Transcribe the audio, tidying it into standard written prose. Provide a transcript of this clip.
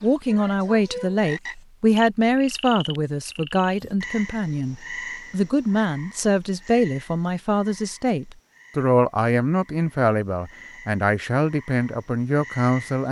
Walking on our way to the lake, we had Mary's father with us for guide and companion. The good man served as bailiff on my father's estate. After all, I am not infallible, and I shall depend upon your counsel